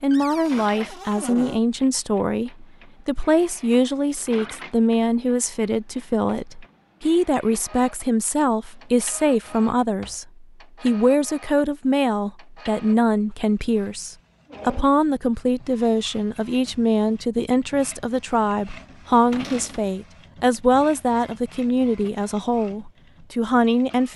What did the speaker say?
In modern life, as in the ancient story, the place usually seeks the man who is fitted to fill it. He that respects himself is safe from others. He wears a coat of mail that none can pierce. Upon the complete devotion of each man to the interest of the tribe hung his fate, as well as that of the community as a whole. To hunting and